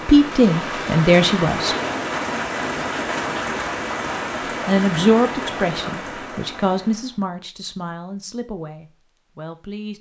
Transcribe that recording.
peeped in, and there she was. An absorbed expression, which caused Mrs. March to smile and slip away, well pleased